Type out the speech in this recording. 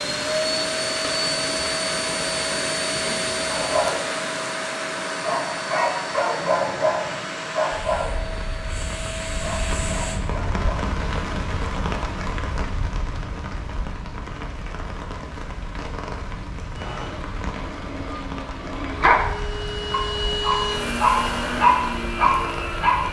(no speech)